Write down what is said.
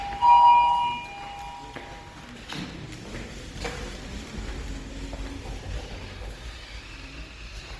(no speech)